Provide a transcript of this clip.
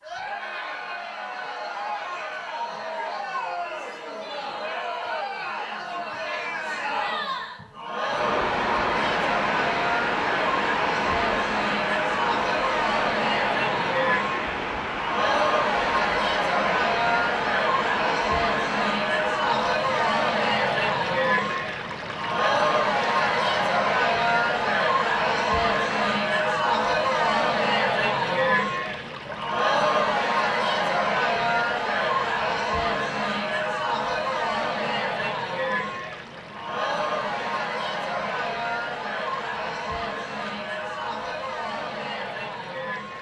(no speech)